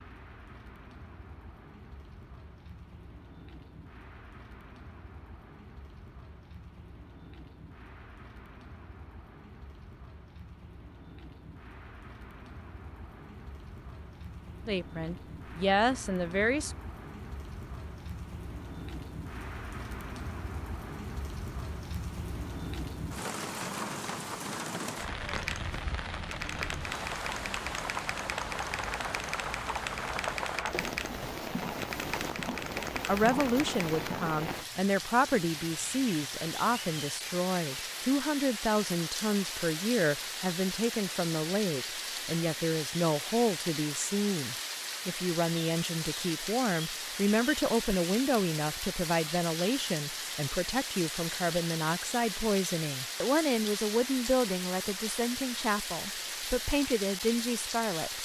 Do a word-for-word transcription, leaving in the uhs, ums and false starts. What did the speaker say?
Apron. Yes, and the very a revolution would come, and their property be seized and often destroyed. two hundred thousand tons per year have been taken from the lake, and yet there is no hole to be seen. If you run the engine to keep warm, remember to open a window enough to provide ventilation and protect you from carbon monoxide poisoning. At one end was a wooden building like a dissenting chapel, but painted a dingy scarlet.